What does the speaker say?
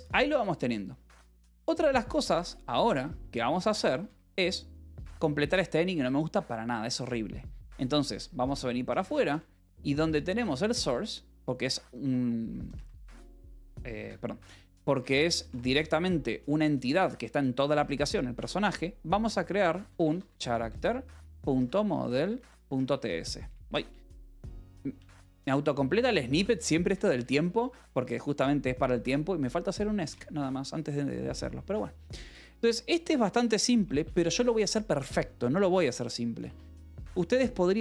ahí lo vamos teniendo. Otra de las cosas ahora que vamos a hacer es completar este ending que no me gusta para nada, es horrible. Entonces vamos a venir para afuera y donde tenemos el source, porque es porque es directamente una entidad que está en toda la aplicación, el personaje, vamos a crear un character.model.ts. Me autocompleta el snippet siempre esto del tiempo, porque justamente es para el tiempo y me falta hacer un esc nada más antes de hacerlo, pero bueno. Entonces este es bastante simple, pero yo lo voy a hacer perfecto, no lo voy a hacer simple. Ustedes podrían